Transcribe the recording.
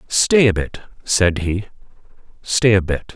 "Stay a bit," said he. "Stay a bit."